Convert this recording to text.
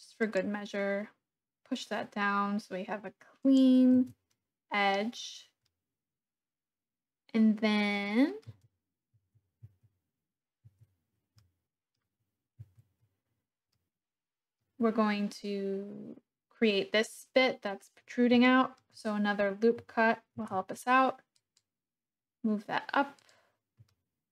just for good measure, push that down so we have a clean edge. And then we're going to create this bit that's protruding out. So another loop cut will help us out. Move that up